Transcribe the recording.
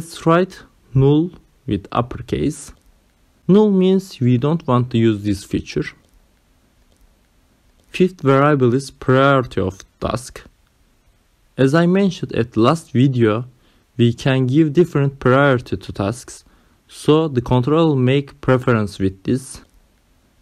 Let's write null with uppercase. Null means we don't want to use this feature. Fifth variable is priority of task. As I mentioned at last video, we can give different priority to tasks, so the controller will make preference with this.